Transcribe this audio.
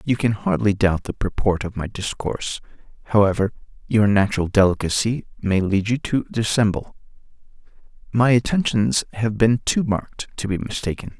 You can hardly doubt the purport of my discourse. However, your natural delicacy may lead you to dissemble. My attentions have been too marked to be mistaken.